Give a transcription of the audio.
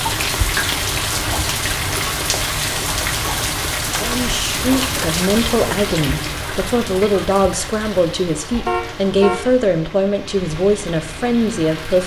One shriek of mental agony before the little dog scrambled to his feet and gave further employment to his voice in a frenzy of profane